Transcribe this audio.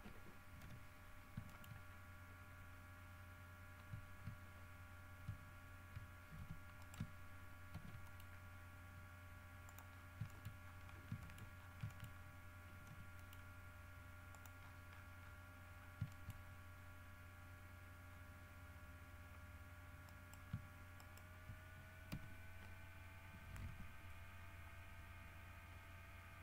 (no speech)